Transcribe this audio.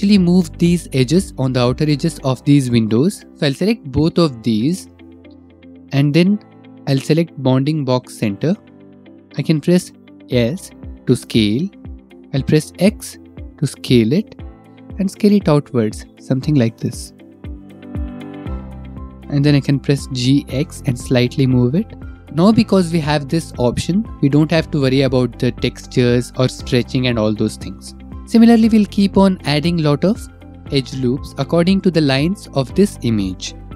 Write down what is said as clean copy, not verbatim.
actually move these edges on the outer edges of these windows. So I'll select both of these and then I'll select bounding box center. I can press S to scale. I'll press X to scale it and scale it outwards, something like this. And then I can press GX and slightly move it. Now because we have this option, we don't have to worry about the textures or stretching and all those things. Similarly, we'll keep on adding lot of edge loops according to the lines of this image.